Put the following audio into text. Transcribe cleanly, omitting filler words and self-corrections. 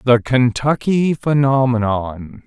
The Kentucky Phenomenon.